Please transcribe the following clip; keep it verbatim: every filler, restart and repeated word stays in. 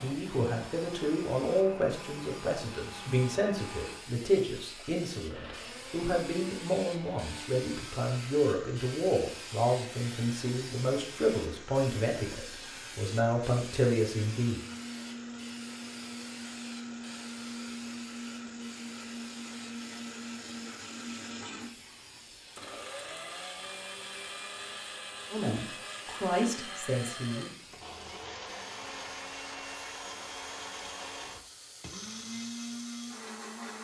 he who had hitherto on all questions of precedence been sensitive, litigious, insolent, who had been more than once ready to plunge Europe into war rather than concede the most frivolous point of etiquette, was now punctilious indeed. Woman, Christ, says he,